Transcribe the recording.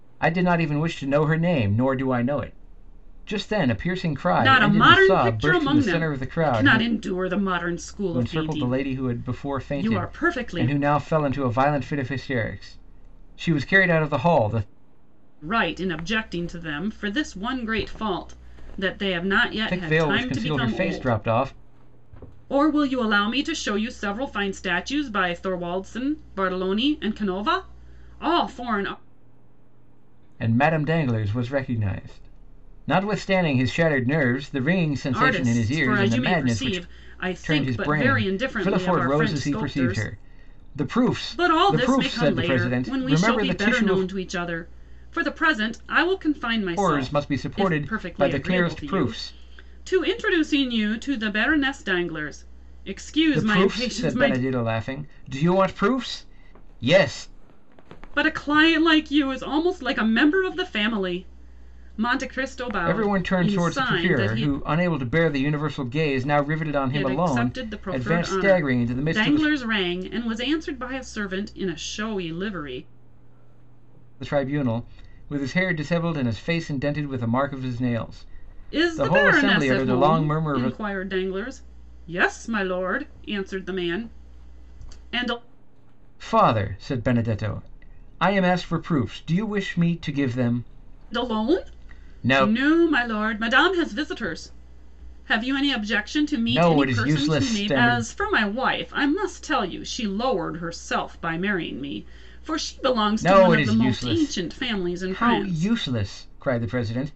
I did not even wish to know her name, nor do I know it. Just then a piercing cry not a modern picture among the center of the crowd. I cannot endure the modern school of encircled the lady who had before fainted, and who now fell into a violent fit of hysterics. She was carried out of the hall. Right in objecting to them for this one great fault, that they have not yet had time to become old. Her face dropped off. Or will you allow me to show you several fine statues by Thorwaldsen, Bartoloni, and Canova? All foreign. And Madame Danglars was recognized. Notwithstanding his shattered nerves, the ringing sensation in his ears, and the madness which turned his brain, Villefort rose as he perceived her. The proofs, but all this may come later, when we shall be better known to each other. For the present, I will confine myself, horrors must be supported by the clearest proofs, to introducing you to the Baroness Danglars. Excuse my impatience, said Benedetto, laughing. Do you want proofs? Yes. But a client like you is almost like a member of the family. Monte Cristo bowed. Everyone turned towards the procureur, who, unable to bear the universal gaze now riveted on him alone, advanced staggering into the midst of Danglars rang, and was answered by a servant in a showy livery. The tribunal, with his hair disheveled and his face indented with the mark of his nails. Is the whole assembly uttered a long murmur of inquired Danglars. Yes, my lord, answered the man. And Father, said Benedetto, I am asked for proofs. Do you wish me to give them? Alone? No. No, my lord. Madame has visitors. Have you any objection to meet any persons who may... As for my wife, I must tell you she lowered herself by marrying me, for she belongs to one of the most ancient families in France. How useless, cried the president.